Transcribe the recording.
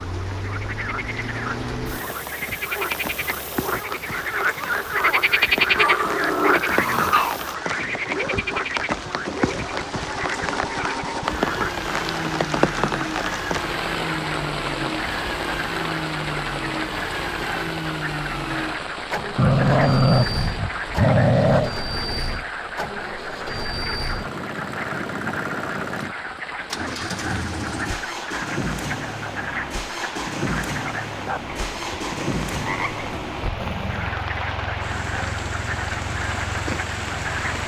(no speech)